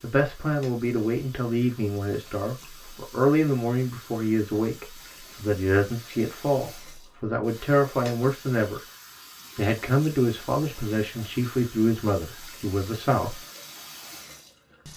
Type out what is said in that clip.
The best plan will be to wait until the evening when it's dark, or early in the morning before he is awake, so that he doesn't see it fall, for that would terrify him worse than ever. They had come into his father's possession chiefly through his mother, who was a sow.